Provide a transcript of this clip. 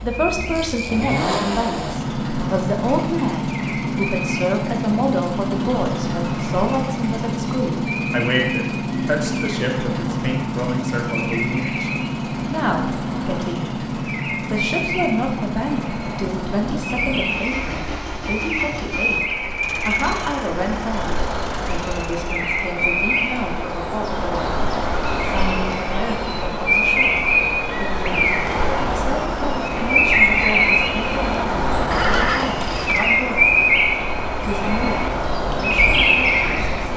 The first person he met in the palace was the old man who had served as a model for the boys when he saw Watson was at school. I waved him, touched the ship with its faint glowing circle of illumination. Now, continued, the ships were not abandoned till the 22nd of April, 1848. A half-hour went by, and from a distance came the deep note of a fog-horn, sounding a very feet above the shore. It meant a sudden flood of creation began as every eye, every heart, one word. His mother, Joshua F. Francis,